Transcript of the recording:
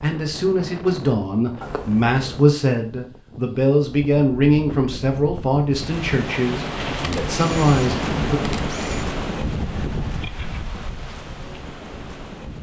And as soon as it was dawn, Mass was said, the bells began ringing from several far distant churches, and at sunrise